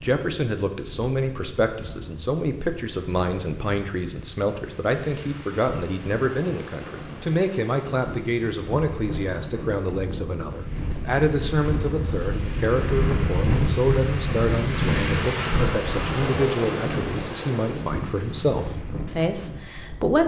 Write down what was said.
Jefferson had looked at so many prospectuses and so many pictures of mines and pine trees and smelters that I think he'd forgotten that he'd never been in the country. To make him, I clapped the gaiters of one ecclesiastic round the legs of another, added the sermons of a third and the character of a fourth, and so let him start on his way in the book to pick up such individual attributes as he might find for himself. Face, but what